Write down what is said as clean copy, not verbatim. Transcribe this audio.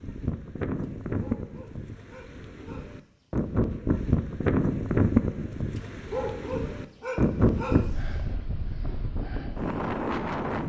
(no speech)